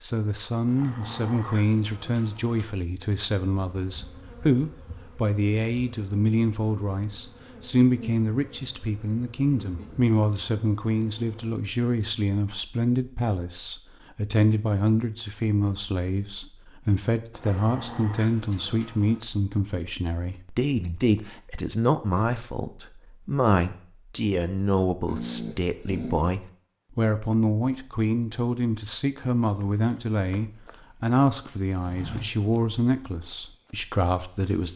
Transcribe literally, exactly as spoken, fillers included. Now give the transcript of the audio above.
So the son of seven queens returned joyfully to his seven mothers, who, by the aid of the millionfold rice, soon became the richest people in the kingdom. Meanwhile the seven queens lived luxuriously in a splendid palace, attended by hundreds of female slaves, and fed to their heart's content on sweetmeats and confectionery. Indeed, indeed, it is not my fault, my dear, noble, stately boy. Whereupon the White Queen told him to seek her mother without delay, and ask for the eyes which she wore as a necklace. She craft that it was